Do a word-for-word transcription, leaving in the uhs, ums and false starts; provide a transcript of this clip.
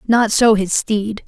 Not so his steed.